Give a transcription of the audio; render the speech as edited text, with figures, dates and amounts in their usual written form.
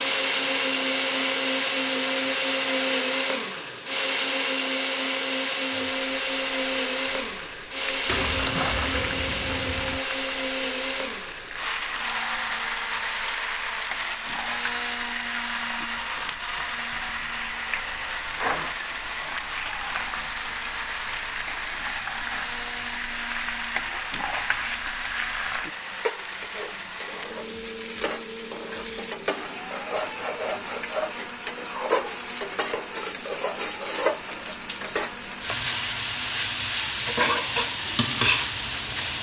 (no speech)